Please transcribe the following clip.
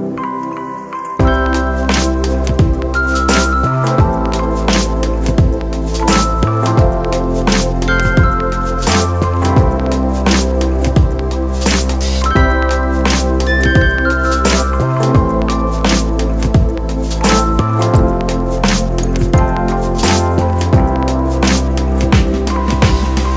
(no speech)